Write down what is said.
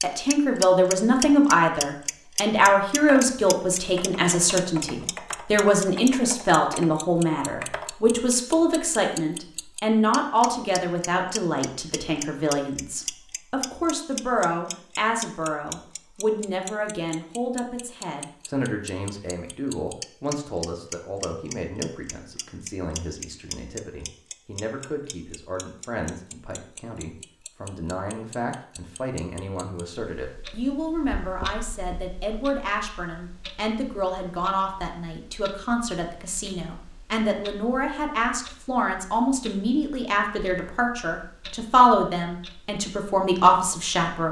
At Tankerville, there was nothing of either, and our hero's guilt was taken as a certainty. There was an interest felt in the whole matter, which was full of excitement, and not altogether without delight to the Tankervillians. Of course, the borough, as a borough, would never again hold up its head. Senator James A. McDougall once told us that although he made no pretense of concealing his Eastern nativity, he never could keep his ardent friends in Pike County from denying the fact and fighting anyone who asserted it. You will remember I said that Edward Ashburnham and the girl had gone off that night to a concert at the casino, and that Lenora had asked Florence almost immediately after their departure to follow them and to perform the office of chaperone.